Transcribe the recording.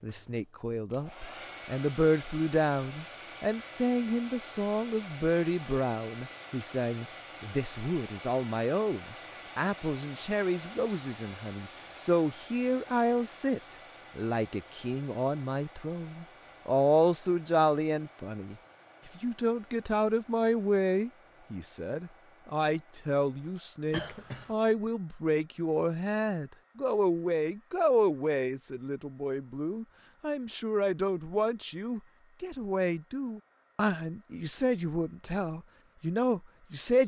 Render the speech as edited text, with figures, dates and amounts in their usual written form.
The snake coiled up, and the bird flew down, and sang him the song of Birdie Brown. He sang, "This wood is all my own, apples and cherries, roses and honey, so here I'll sit, like a king on my throne, all so jolly and funny." "If you don't get out of my way," he said, "I tell you, snake, I will break your head." "Go away," said Little Boy Blue. "I'm sure I don't want you. Get away, do." "You said you wouldn't tell. You know you said